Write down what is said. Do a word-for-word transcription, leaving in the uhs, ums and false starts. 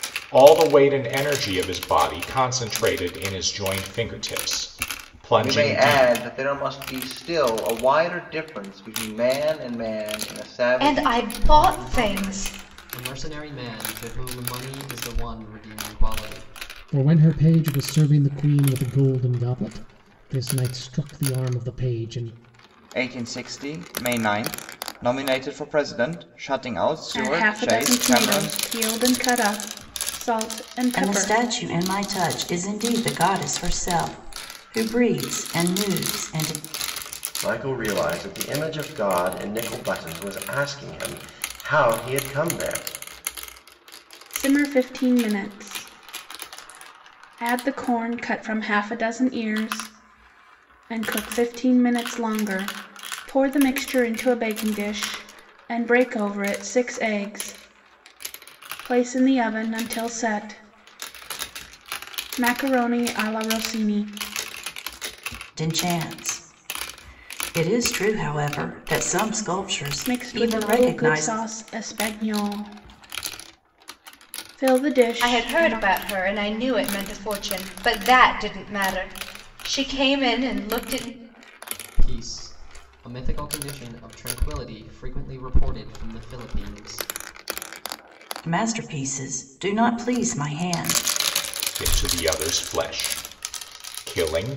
all the weight and energy of his body concentrated in his joined fingertips. Plunging we may deep. add that there must be still a wider difference between man and man in a savage... And I bought things! A mercenary man to whom money is the one redeeming quality. For when her page was serving the queen with a golden goblet, this knight struck the arm of the page and... eighteen sixty, May ninth. Nominated for president, shutting out Stewart, half a Chase, Cameron... peeled and cut up, salt and pepper. And the statue in my touch is indeed the goddess herself, who breathes and moves and... Michael realized that the image of God in nickel buttons was asking him how he had come there. Simmer fifteen minutes. Add the corn cut from half a dozen ears and cook fifteen minutes longer. Pour the mixture into a baking dish and break over it six eggs. Place in the oven until set. Macaroni a la Rossini. Enchants. It is true, however, that some sculptures mixed even with a little good sauce espagnole. Fill the dish. I had heard about her and I knew it meant a fortune, but that didn't matter. She came in and looked at... Peace. A mythical condition of tranquility frequently reported from the Philippines. Masterpieces do not please my hand. Into the other's flesh. Killing,